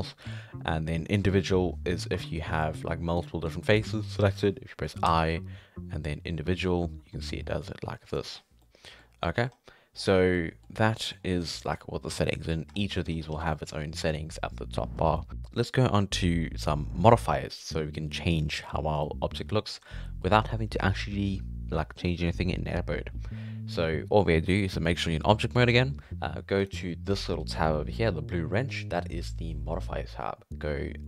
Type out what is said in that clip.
And then individual is if you have like multiple different faces selected. If you press I and then individual, you can see it does it like this. Okay, so that is like what the settings, and each of these will have its own settings at the top bar. Let's go on to some modifiers so we can change how our object looks without having to actually like change anything in edit mode. So all we do is to make sure you're in object mode again, go to this little tab over here, the blue wrench. That is the modifiers tab. Go